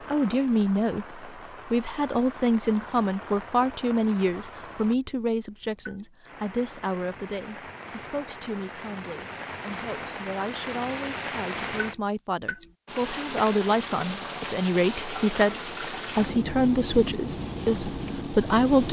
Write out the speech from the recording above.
"Oh dear me, no. We've had all things in common for far too many years for me to raise objections at this hour of the day." He spoke to me kindly, and hoped that I should always try to please my father. "We'll have all the lights on, at any rate," he said, as he turned the switches. "Is what I will